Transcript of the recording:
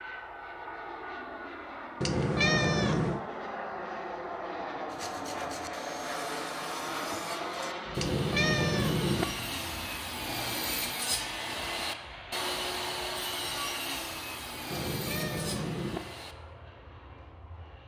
(no speech)